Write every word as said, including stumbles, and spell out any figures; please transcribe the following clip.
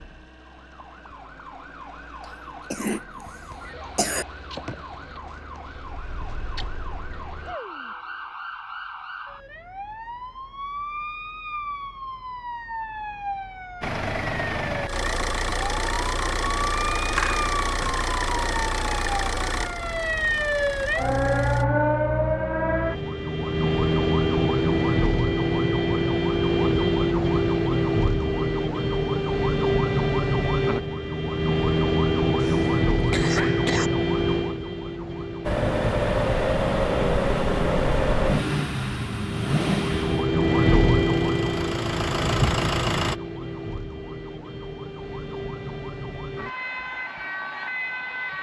(no speech)